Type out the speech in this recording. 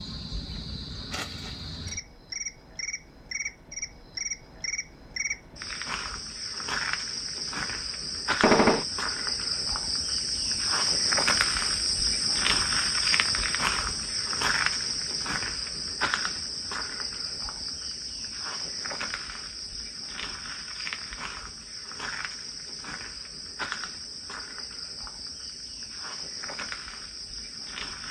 (no speech)